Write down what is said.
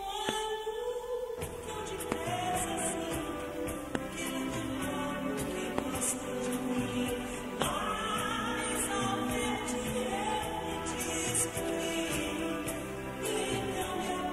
(no speech)